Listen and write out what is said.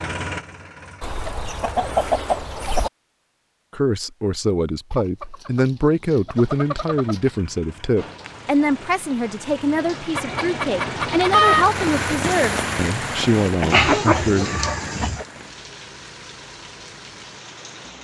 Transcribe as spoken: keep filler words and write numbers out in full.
Curse, or so at his pipe, and then break out with an entirely different set of tips. And then pressing her to take another piece of fruitcake and another helping of preserves. She went on after